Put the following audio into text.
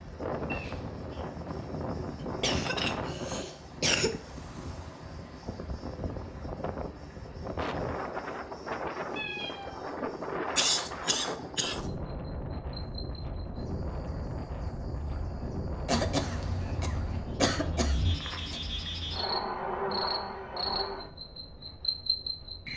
(no speech)